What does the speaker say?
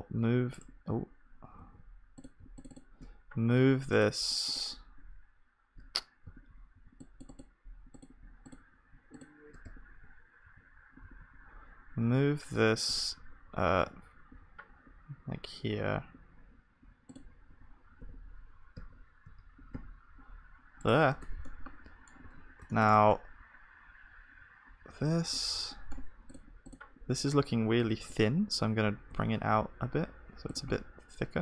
move this like here. There. Now this is looking really thin, so I'm going to bring it out a bit so it's a bit thicker.